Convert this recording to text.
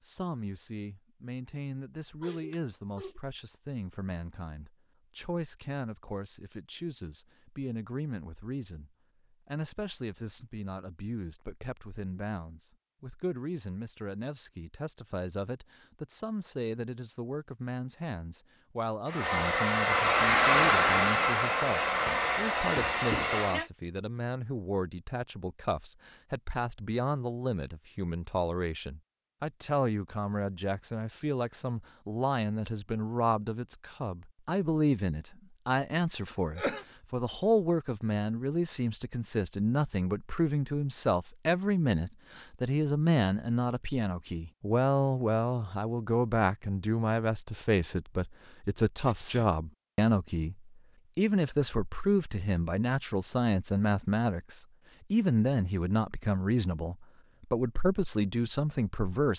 Some, you see, maintain that this really is the most precious thing for mankind. Choice can, of course, if it chooses, be in agreement with reason, and especially if this be not abused but kept within bounds. With good reason Mr. Ratnevsky testifies of it that some say that it is the work of man's hands, while others maintain that it has been created by nature herself. It was part of Smith's philosophy that a man who wore detachable cuffs had passed beyond the limit of human toleration. I tell you, Comrade Jackson, I feel like some lion that has been robbed of its cub. I believe in it. I answer for it. For the whole work of man really seems to consist in nothing but proving to himself every minute that he is a man and not a piano key. Well, I will go back and do my best to face it, but it's a tough job. Piano key. Even if this were proved to him by natural science and mathematics, even then he would not become reasonable, but would purposely do something perverse